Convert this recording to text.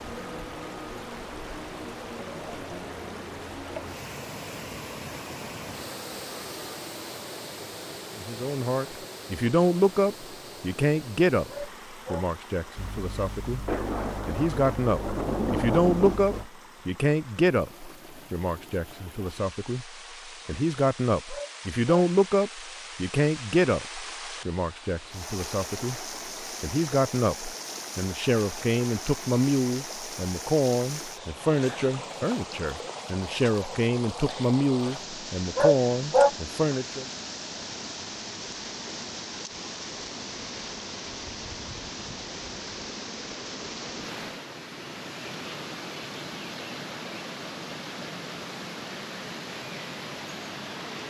His own heart. If you don't look up, you can't get up, remarks Jackson philosophically. And he's gotten up. If you don't look up, you can't get up, remarks Jackson philosophically. And he's gotten up. If you don't look up, you can't get up, remarks Jackson philosophically. And he's gotten up. And the sheriff came and took my mule and the corn and furniture. And the sheriff came and took my mule and the corn and furniture.